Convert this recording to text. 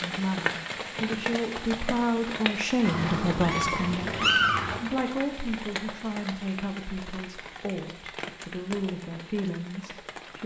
Mother, would you be proud or ashamed of her brother's conduct? Like all people who try and take other people's ought for the rule of their feelings, she